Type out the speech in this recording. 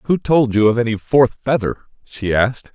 "Who told you of any fourth feather?" she asked.